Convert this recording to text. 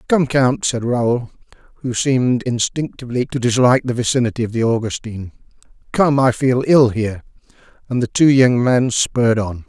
"Come, Count," said Raoul, who seemed instinctively to dislike the vicinity of the Augustine. "Come, I feel ill here." And the two young men spurred on.